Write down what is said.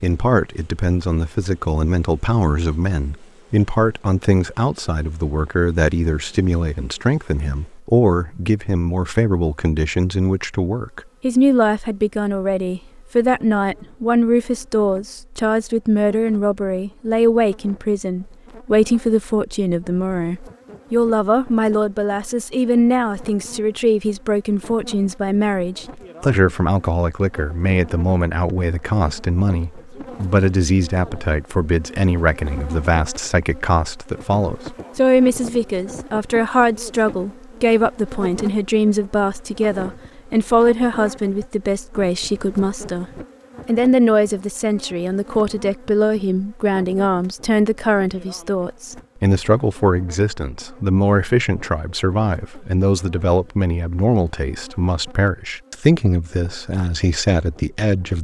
In part, it depends on the physical and mental powers of men. In part, on things outside of the worker that either stimulate and strengthen him, or give him more favorable conditions in which to work. His new life had begun already, for that night, one Rufus Dawes, charged with murder and robbery, lay awake in prison, waiting for the fortune of the morrow. Your lover, my Lord Bellasis, even now thinks to retrieve his broken fortunes by marriage. Pleasure from alcoholic liquor may at the moment outweigh the cost in money, but a diseased appetite forbids any reckoning of the vast psychic cost that follows. So Mrs. Vickers, after a hard struggle, gave up the point and her dreams of Bath together, and followed her husband with the best grace she could muster. And then the noise of the sentry on the quarter-deck below him, grounding arms, turned the current of his thoughts. In the struggle for existence, the more efficient tribes survive, and those that develop many abnormal tastes must perish. Thinking of this as he sat at the edge of